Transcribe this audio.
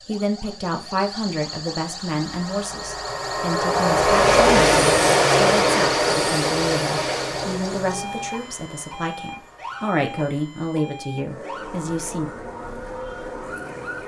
He then picked out 500 of the best men and horses, and taking his pack started south to defend Louisville, leaving the rest of the troops at the supply camp. Alright, Cody, I'll leave it to you, as you seem